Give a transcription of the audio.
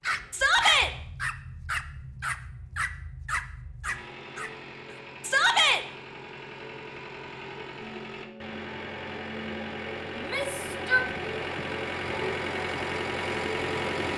Stop it! Stop it!